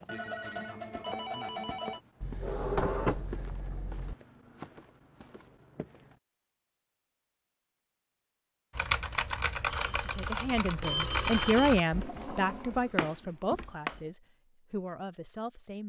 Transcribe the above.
Dia tidak memahami orang anak. Take a hand in things, and here I am, backed by girls from both classes who are of the self-same